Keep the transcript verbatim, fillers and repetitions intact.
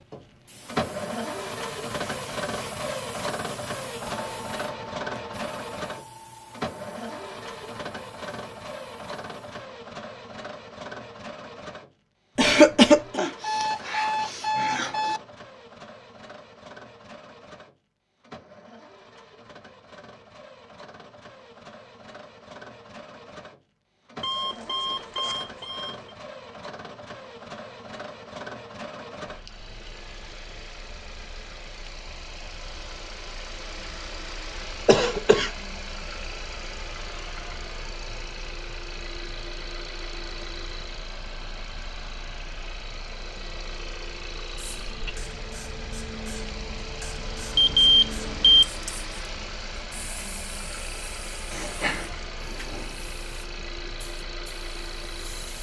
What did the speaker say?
(no speech)